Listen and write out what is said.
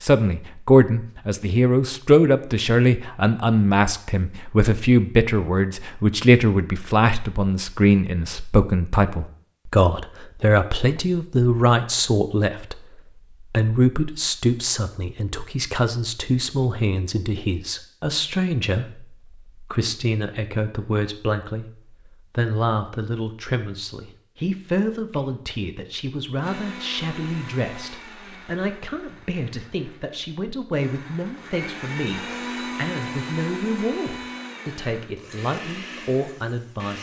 Suddenly, Gordon, as the hero, strode up to Shirley and unmasked him with a few bitter words which later would be flashed upon the screen in a spoken title. "God, there are plenty of the right sort left." And Rupert stooped suddenly and took his cousin's 2 small hands into his. "A stranger?" Christina echoed the words blankly, then laughed a little tremulously. He further volunteered that she was rather shabbily dressed, and I can't bear to think that she went away with no thanks from me, and with no reward. To take it lightly or unadvisedly